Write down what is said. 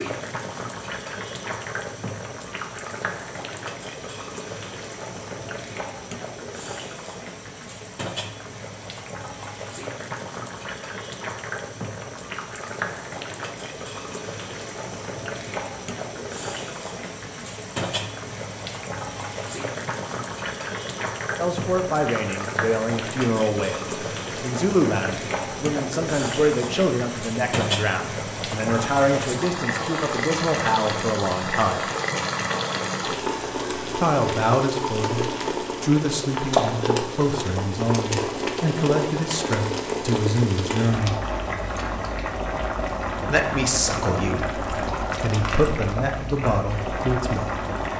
Elsport by raining, wailing funeral wail. In Zululand, women sometimes bury their children up to the neck in the ground, and then retiring into a distance keep up a dismal howl for a long time. Child bowed his forehead, drew the sleeping infant closer in his arms, and collected his strength to resume his journey. "Let me suckle you." And he put the neck of the bottle to its mouth.